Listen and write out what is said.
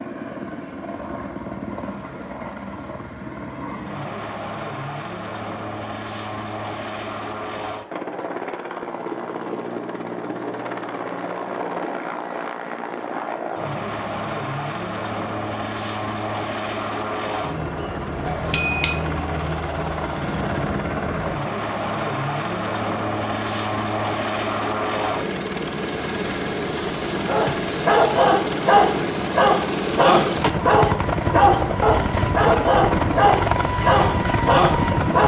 (no speech)